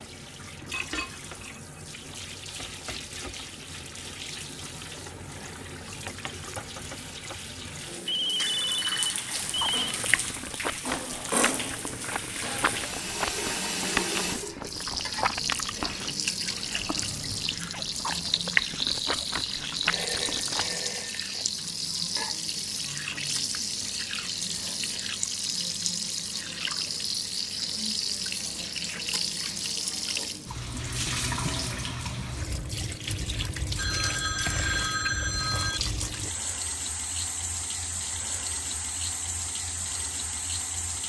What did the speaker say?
(no speech)